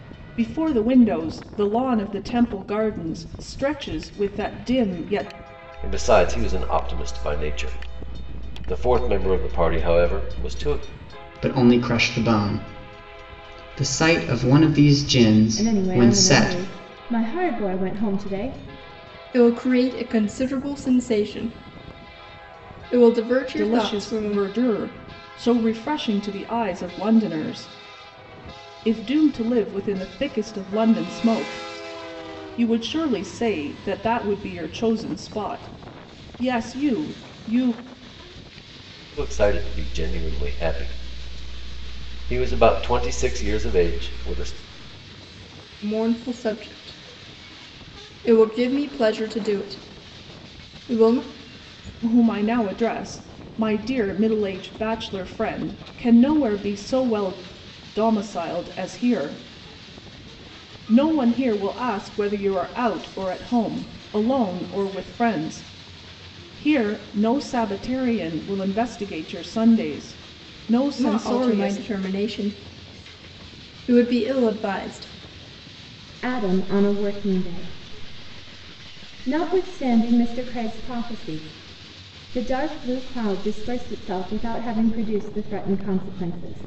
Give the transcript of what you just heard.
Before the windows, the lawn of the temple gardens stretches with that dim yet... And besides, he was an optimist by nature. The fourth member of the party, however, was took, but only crushed the bone. The sight of one of these gins, anyway, when set... My hired boy went home today. It will create a considerable sensation. It will divert your thoughts from verdure, so refreshing to the eyes of Londoners. If doomed to live within the thickest of London smoke, you would surely say that that would be your chosen spot. Yes, you... So excited to be genuinely happy. He was about 26 years of age, with a mournful subject. It will give me pleasure to do it. The woman whom I now address, my dear middle-aged bachelor friend, can nowhere be so well domiciled as here. No one here will ask whether you are out or at home, alone or with friends. Here, no Sabbatarian will investigate your Sundays. No censorious... Not alter my determination. It would be ill-advised. Adam on a working day. Notwithstanding Mr. Craig's prophecy, the dark blue cloud dispersed itself without having produced the threatened consequences.